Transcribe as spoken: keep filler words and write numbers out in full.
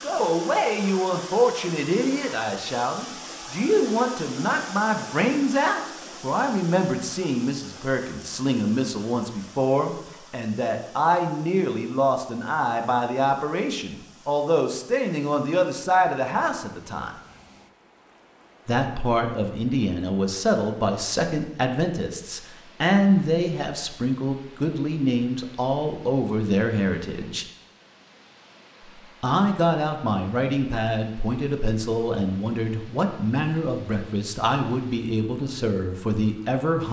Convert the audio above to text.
Go away, you unfortunate idiot, I shouted. Do you want to knock my brains out? For I remembered seeing Missus Perkins sling a missile once before, and that I nearly lost an eye by the operation, although standing on the other side of the house at the time. That part of Indiana was settled by Second Adventists, and they have sprinkled goodly names all over their heritage. I got out my writing pad, pointed a pencil, and wondered what manner of breakfast I would be able to serve for the ever